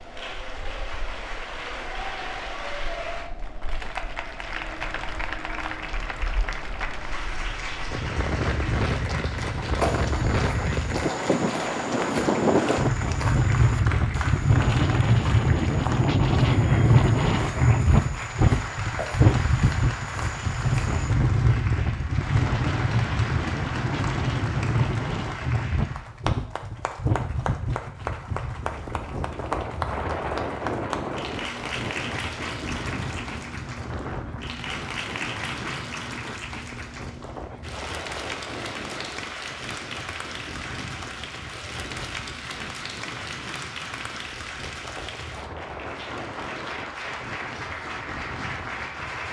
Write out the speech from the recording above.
(no speech)